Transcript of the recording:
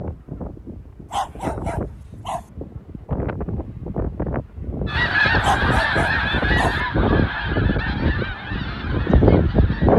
(no speech)